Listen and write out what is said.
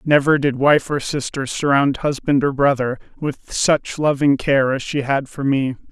Never did wife or sister surround husband or brother with such loving care as she had for me.